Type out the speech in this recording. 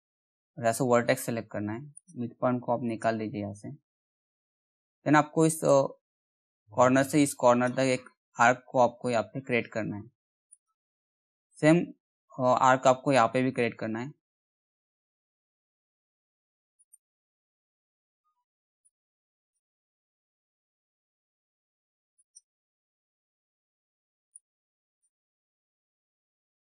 यहाँ से vertex select करना है, मिड पॉइंट को आप निकाल लीजिए यहाँ से। देन आपको इस कॉर्नर से इस कॉर्नर तक एक आर्क को आपको यहाँ पे क्रिएट करना है। सेम आर्क आपको यहाँ पे भी क्रिएट करना है।